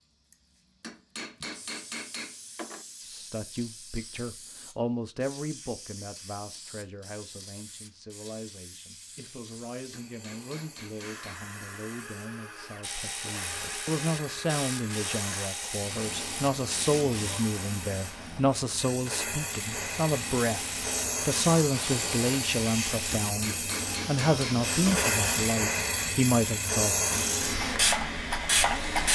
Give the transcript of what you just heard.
that you picture almost every book in that vast treasure house of ancient civilization. It was arise and give a ruddy glow behind the low dome of Salpetri. There was not a sound in the Jandrak quarters, not a soul was moving there, not a soul speaking, not a breath. The silence was glacial and profound, and had it not been for that light, he might have thought